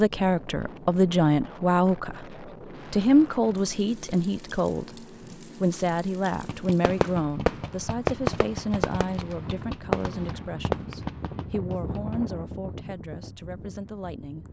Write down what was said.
the character of the giant Wahauka. To him cold was heat, and heat cold. When sad he laughed, when merry groaned. The sides of his face and his eyes were of different colors and expressions. He wore horns or a forked headdress to represent the lightning,